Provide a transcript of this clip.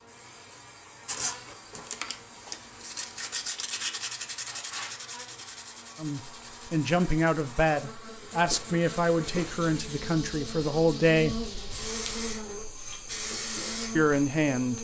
And jumping out of bed, asked me if I would take her into the country for the whole day. Spear in hand,